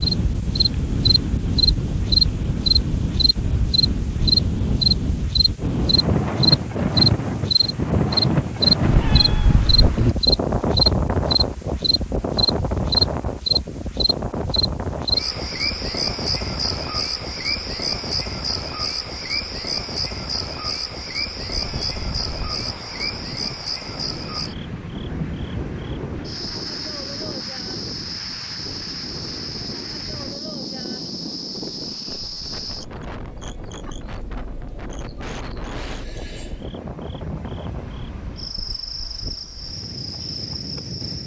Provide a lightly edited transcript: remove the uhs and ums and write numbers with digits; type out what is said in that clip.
(no speech)